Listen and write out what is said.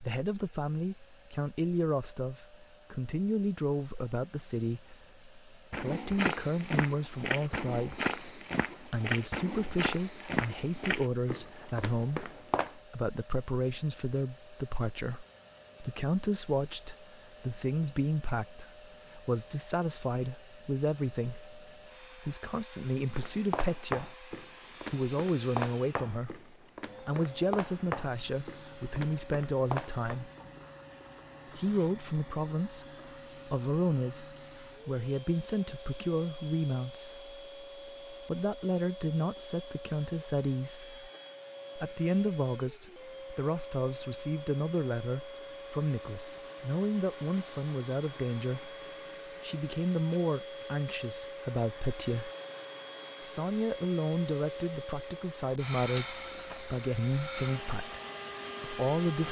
The head of the family, Count Ilya Rostov, continually drove about the city, collecting the current rumors from all sides, and gave superficial and hasty orders at home about the preparations for their departure. The Countess watched the things being packed, was dissatisfied with everything, was constantly in pursuit of Petya, who was always running away from her, and was jealous of Natasha, with whom he spent all his time. He wrote from the province of Voronezh, where he had been sent to procure remounts. But that letter did not set the Countess at ease. At the end of August, the Rostovs received another letter from Nicholas. Knowing that one son was out of danger, she became the more anxious about Petya. Sonia alone directed the practical side of matters by getting things packed. Of all the different